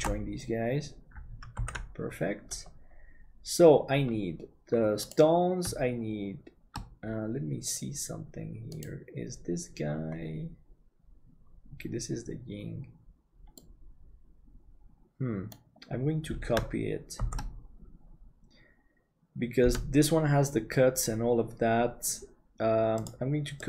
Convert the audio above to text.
join these guys. Perfect. So I need the stones. I need let me see something here. Is this guy okay? This is the yin. I'm going to copy it because this one has the cuts and all of that. I'm going to